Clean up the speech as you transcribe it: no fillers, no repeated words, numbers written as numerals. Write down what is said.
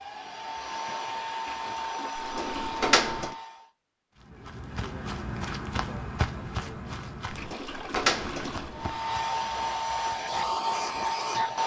(no speech)